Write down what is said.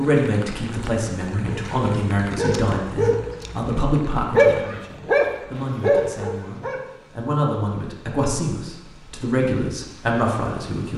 ready-made to keep the place in memory and to honour the Americans who died there are the public park the monument at San Juan, and one other monument at Guasimas, to the regulars and Rough Riders who were killed.